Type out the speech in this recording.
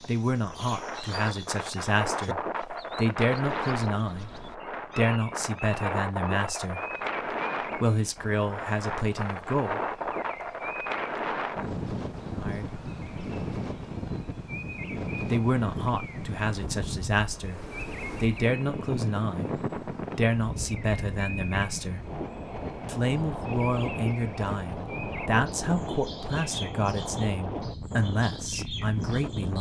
They were not hot to hazard such disaster. They dared not close an eye, dare not see better than their master. Well, his grill has a plating of gold. They were not hot to hazard such disaster. They dared not close an eye, dare not see better than their master. Flame of royal anger dying, that's how court plaster got its name, unless I'm greatly